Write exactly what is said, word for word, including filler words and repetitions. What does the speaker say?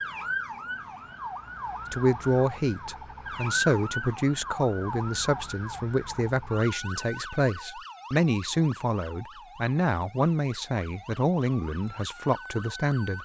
to withdraw heat, and so to produce cold in the substance from which the evaporation takes place. Many soon followed, and now one may say that all England has flocked to the standard.